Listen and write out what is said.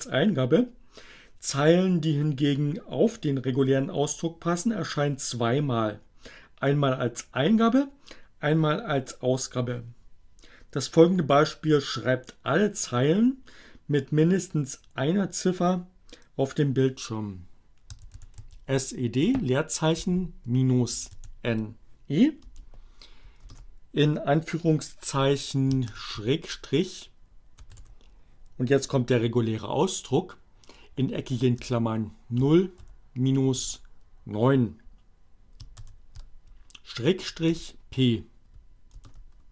Eingabe. Zeilen, die hingegen auf den regulären Ausdruck passen, erscheinen zweimal. Einmal als Eingabe, einmal als Ausgabe. Das folgende Beispiel schreibt alle Zeilen mit mindestens einer Ziffer auf dem Bildschirm. SED, Leerzeichen, -NE, in Anführungszeichen Schrägstrich, und jetzt kommt der reguläre Ausdruck, in eckigen Klammern 0, -9, Schrägstrich P.